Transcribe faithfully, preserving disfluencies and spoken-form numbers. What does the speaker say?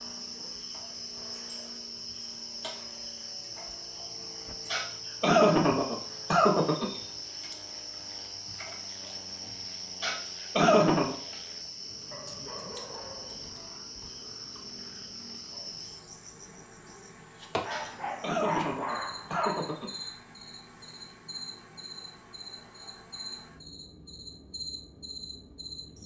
(no speech)